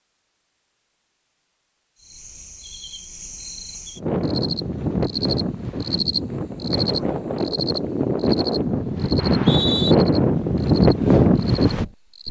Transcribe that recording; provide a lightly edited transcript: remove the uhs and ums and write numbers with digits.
(no speech)